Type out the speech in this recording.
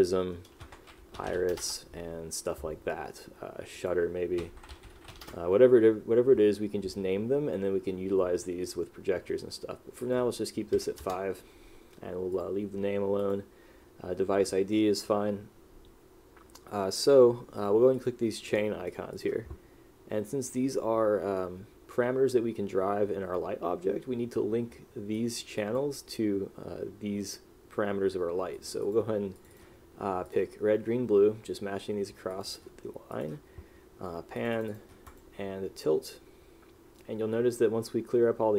prism, iris, and stuff like that. Shutter maybe. Whatever it is, we can just name them, and then we can utilize these with projectors and stuff. But for now, let's just keep this at 5, and we'll leave the name alone. Device ID is fine. We'll go ahead and click these chain icons here. And since these are parameters that we can drive in our light object, we need to link these channels to these parameters of our light. So we'll go ahead and pick red, green, blue, just matching these across the line, pan, and tilt. And you'll notice that once we clear up all the